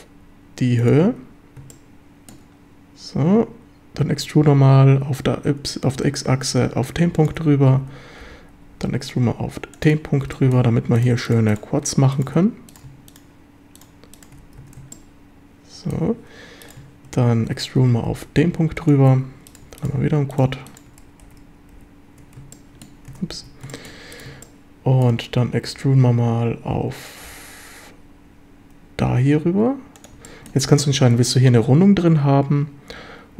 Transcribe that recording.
die Höhe. So, dann extrude nochmal auf der X-Achse auf den Punkt drüber. Dann extrude mal auf den Punkt drüber, damit wir hier schöne Quads machen können. So, dann extrude mal auf den Punkt drüber. Dann haben wir wieder ein Quad. Ups. Und dann extruden wir mal auf da hier rüber. Jetzt kannst du entscheiden, willst du hier eine Rundung drin haben